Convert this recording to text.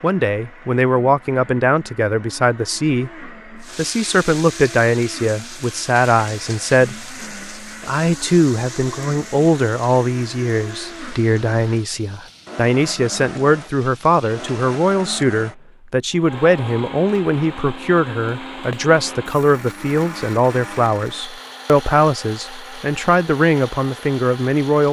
One day, when they were walking up and down together beside the sea serpent looked at Dionysia with sad eyes and said, "I too have been growing older all these years, dear Dionysia." Dionysia sent word through her father to her royal suitor that she would wed him only when he procured her a dress the color of the fields and all their flowers, royal palaces, and tried the ring upon the finger of many royal